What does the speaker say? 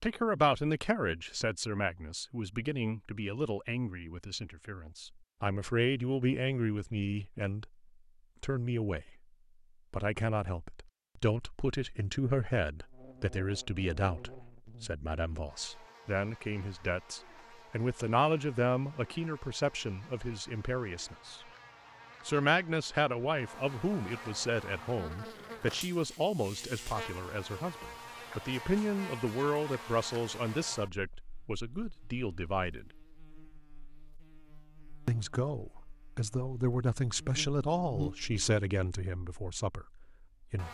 "Take her about in the carriage," said Sir Magnus, who was beginning to be a little angry with this interference. "I'm afraid you will be angry with me and turn me away, but I cannot help it." "Don't put it into her head that there is to be a doubt," said Madame Voss. Then came his debts, and with the knowledge of them a keener perception of his imperiousness. Sir Magnus had a wife of whom it was said at home that she was almost as popular as her husband, but the opinion of the world at Brussels on this subject was a good deal divided. "Things go as though there were nothing special at all," she said again to him before supper. "In